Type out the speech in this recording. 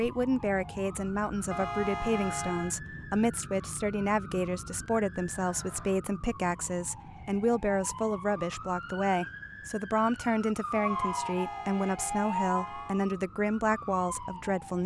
great wooden barricades and mountains of uprooted paving stones, amidst which sturdy navigators disported themselves with spades and pickaxes, and wheelbarrows full of rubbish blocked the way. So the Brougham turned into Farrington Street and went up Snow Hill and under the grim black walls of dreadful